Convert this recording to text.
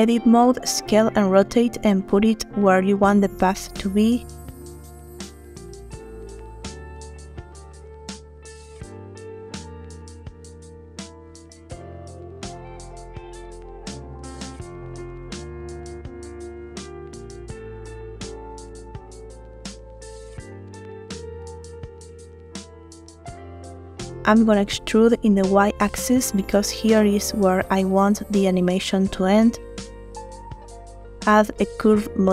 edit mode, scale and rotate and put it where you want the path to be. I'm gonna extrude in the y-axis because here is where I want the animation to end. Add a curve